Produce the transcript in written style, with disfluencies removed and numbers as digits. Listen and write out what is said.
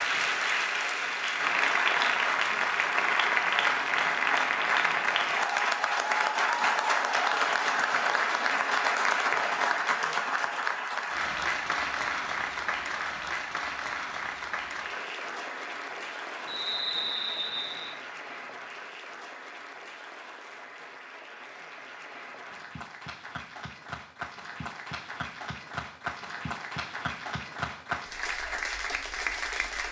(no speech)